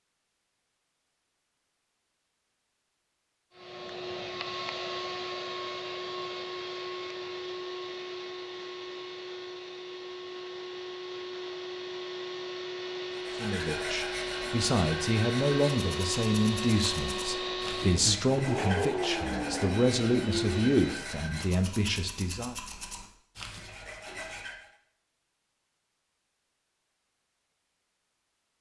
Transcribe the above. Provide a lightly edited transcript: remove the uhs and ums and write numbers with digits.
Besides, he had no longer the same inducements. His strong convictions, the resoluteness of youth, and the ambitious desire.